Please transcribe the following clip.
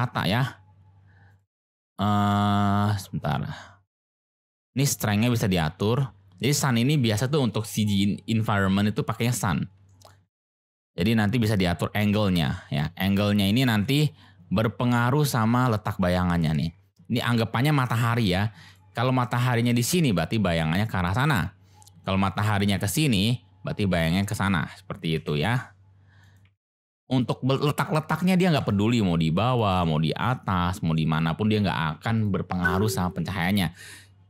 rata ya. Sebentar. Ini strength-nya bisa diatur. Jadi sun ini biasa tuh untuk CG environment itu pakainya sun. Jadi nanti bisa diatur angle-nya ya. Angle-nya ini nanti berpengaruh sama letak bayangannya nih. Ini anggapannya matahari ya. Kalau mataharinya di sini berarti bayangannya ke arah sana. Kalau mataharinya ke sini berarti bayangannya ke sana. Seperti itu ya. Untuk letak-letaknya dia nggak peduli mau di bawah, mau di atas, mau di manapun dia nggak akan berpengaruh sama pencahayaannya.